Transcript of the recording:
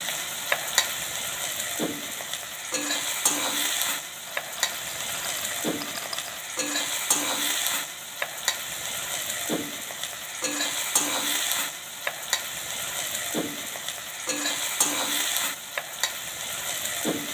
(no speech)